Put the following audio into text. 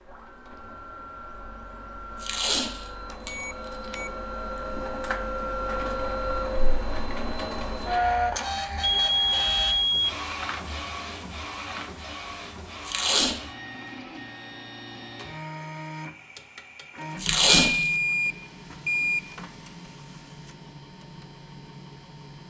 (no speech)